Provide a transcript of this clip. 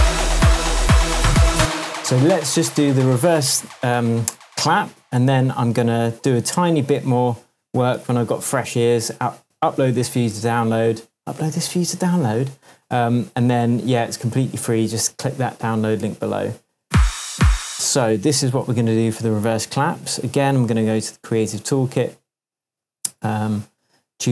So let's just do the reverse clap, and then I'm gonna do a tiny bit more work when I've got fresh ears, upload this for you to download, and then, yeah, it's completely free. Just click that download link below. So this is what we're gonna do for the reverse claps. Again, I'm gonna go to the Creative Toolkit,